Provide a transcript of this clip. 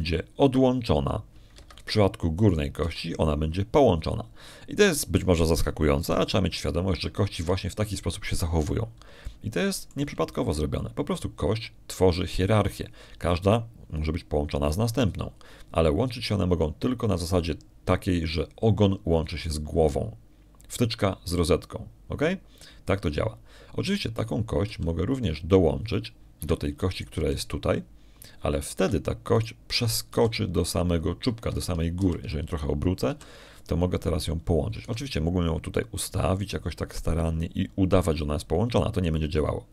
będzie odłączona. W przypadku górnej kości ona będzie połączona. I to jest być może zaskakujące, ale trzeba mieć świadomość, że kości właśnie w taki sposób się zachowują. I to jest nieprzypadkowo zrobione. Po prostu kość tworzy hierarchię. Każda może być połączona z następną, ale łączyć się one mogą tylko na zasadzie takiej, że ogon łączy się z głową. Wtyczka z rozetką. Ok? Tak to działa. Oczywiście taką kość mogę również dołączyć do tej kości, która jest tutaj, ale wtedy ta kość przeskoczy do samego czubka, do samej góry. Jeżeli trochę obrócę, to mogę teraz ją połączyć. Oczywiście mógłbym ją tutaj ustawić jakoś tak starannie i udawać, że ona jest połączona. To nie będzie działało.